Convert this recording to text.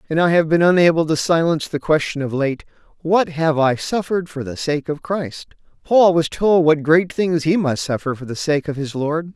And I have been unable to silence the question of late, what have I suffered for the sake of Christ? Paul was told what great things he must suffer for the sake of his Lord.